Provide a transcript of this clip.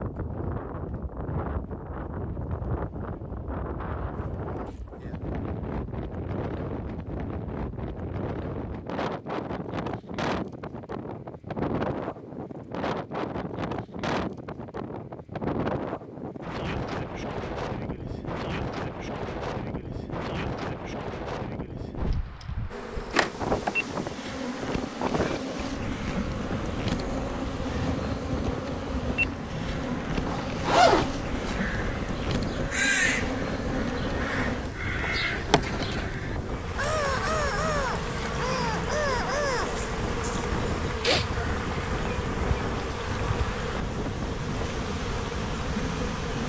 Yeah.